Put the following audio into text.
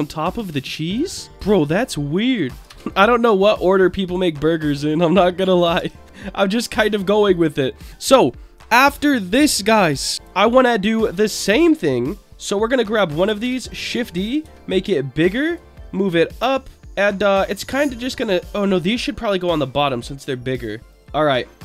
on top of the cheese? Bro, that's weird. I don't know what order people make burgers in, I'm not gonna lie. I'm just kind of going with it. So, after this, guys, I want to do the same thing. So we're gonna grab one of these, Shift D, make it bigger, move it up, and it's kind of just gonna... Oh no, these should probably go on the bottom since they're bigger. All right.